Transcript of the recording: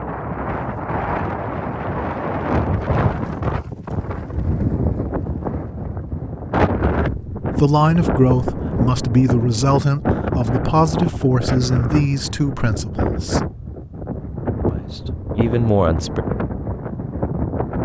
The line of growth must be the resultant of the positive forces in these two principles. Even more